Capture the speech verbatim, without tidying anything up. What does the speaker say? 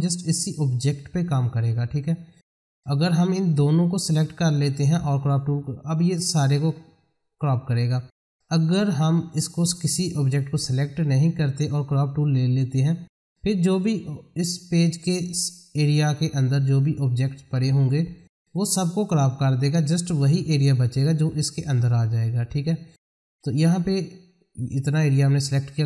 Just इसी object पे काम करेगा, ठीक है। अगर हम इन दोनों को सिलेक्ट कर लेते हैं और क्रॉप टूल को, अब ये सारे को क्रॉप करेगा। अगर हम इसको किसी ऑब्जेक्ट को सिलेक्ट नहीं करते और क्रॉप टूल ले लेते हैं, फिर जो भी इस पेज के एरिया के अंदर जो भी ऑब्जेक्ट्स पड़े होंगे वो सबको क्रॉप कर देगा, जस्ट वही एरिया बचेगा जो इसके अंदर आ जाएगा, ठीक है। तो यहाँ पे इतना एरिया हमने सेलेक्ट किया,